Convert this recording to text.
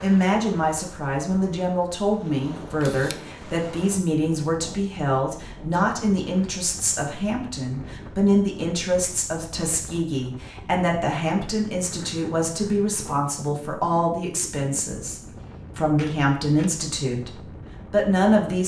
Imagine my surprise when the General told me, further, that these meetings were to be held not in the interests of Hampton, but in the interests of Tuskegee, and that the Hampton Institute was to be responsible for all the expenses from the Hampton Institute. But none of these